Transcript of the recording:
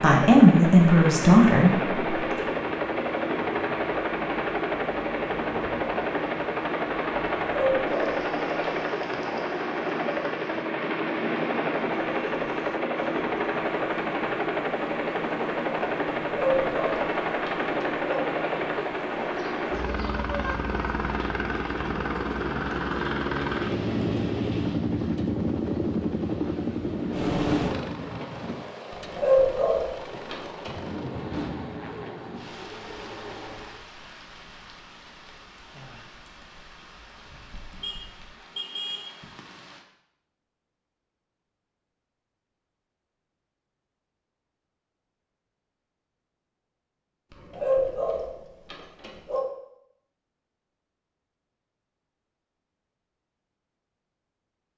I am the Emperor's daughter.